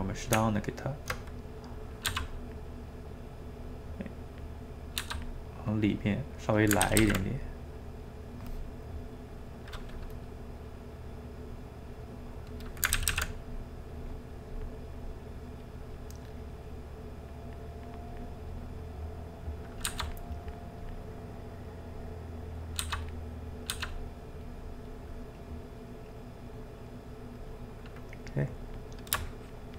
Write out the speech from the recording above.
我们适当的给它往里面稍微来一点点。